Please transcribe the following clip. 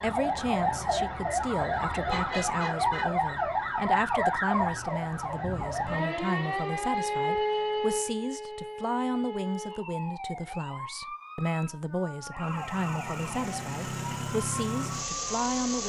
every chance she could steal after practice hours were over, and after the clamorous demands of the boys upon her time were fully satisfied, was seized to fly on the wings of the wind to the flowers. Demands of the boys upon her time were fully satisfied, was seized to fly on the